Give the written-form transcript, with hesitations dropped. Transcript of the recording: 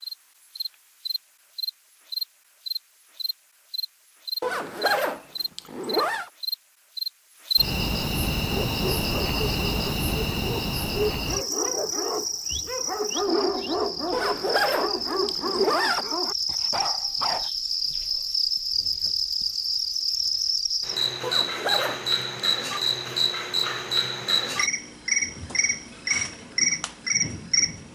(no speech)